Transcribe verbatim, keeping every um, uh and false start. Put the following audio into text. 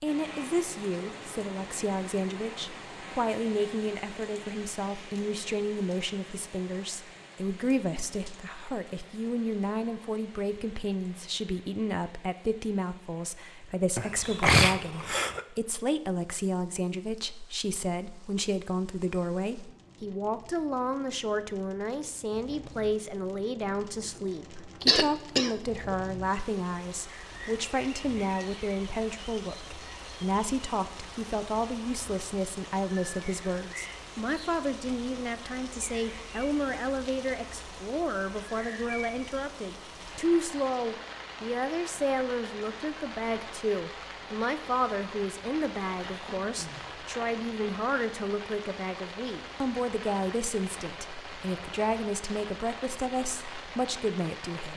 "And is this you?" said Alexey Alexandrovitch, quietly making an effort over himself and restraining the motion of his fingers. "It would grieve us to the heart if you and your nine and forty brave companions should be eaten up at fifty mouthfuls by this execrable dragon." "It's late, Alexey Alexandrovitch," she said, when she had gone through the doorway. He walked along the shore to a nice sandy place and lay down to sleep. He talked and looked at her laughing eyes, which frightened him now with their impenetrable look. And as he talked, he felt all the uselessness and idleness of his words. "My father didn't even have time to say Elmer Elevator Explorer before the gorilla interrupted. Too slow." The other sailors looked at the bag too. And my father, who was in the bag, of course, tried even harder to look like a bag of wheat. "On board the galley this instant, and if the dragon is to make a breakfast of us, much good may it do him."